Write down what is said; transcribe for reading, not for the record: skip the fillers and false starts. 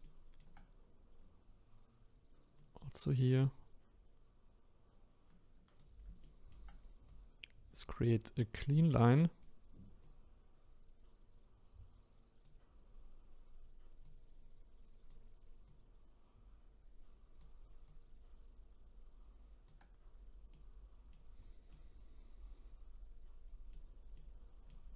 Also here, let's create a clean line.